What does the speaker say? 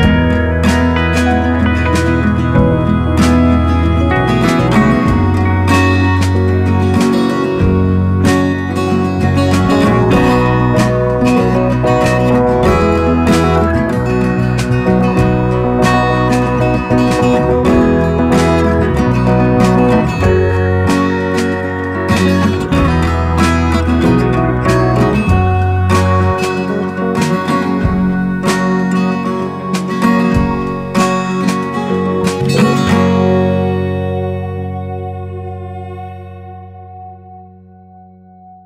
(no speech)